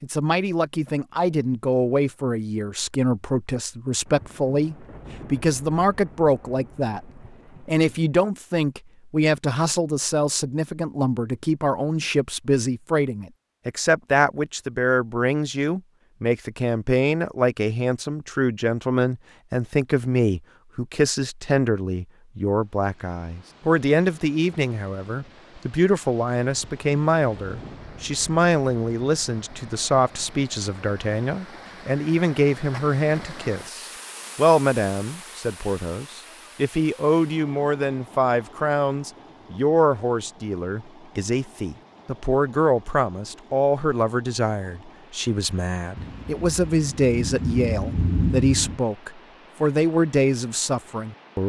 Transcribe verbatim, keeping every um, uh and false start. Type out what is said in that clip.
It's a mighty lucky thing I didn't go away for a year, Skinner protested respectfully, because the market broke like that. And if you don't think we have to hustle to sell significant lumber to keep our own ships busy freighting it. Accept that which the bearer brings you, make the campaign like a handsome, true gentleman, and think of me, who kisses tenderly your black eyes. Toward the end of the evening, however, the beautiful lioness became milder. She smilingly listened to the soft speeches of D'Artagnan, and even gave him her hand to kiss. "Well, madame," said Porthos, "if he owed you more than five crowns, your horse-dealer is a thief." The poor girl promised all her lover desired. She was mad. It was of his days at Yale that he spoke, for they were days of suffering.